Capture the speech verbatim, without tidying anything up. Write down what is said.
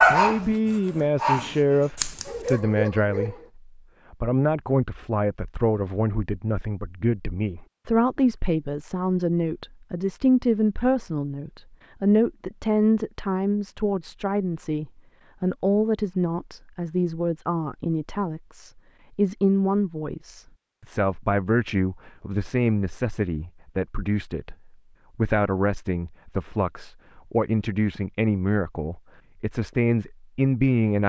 "Maybe, Master Sheriff," said the man dryly, "but I'm not going to fly at the throat of one who did nothing but good to me." Throughout these papers sounds a note, a distinctive and personal note, a note that tends at times towards stridency, and all that is not, as these words are in italics, is in one voice, itself by virtue of the same necessity that produced it. Without arresting the flux or introducing any miracle, it sustains in being and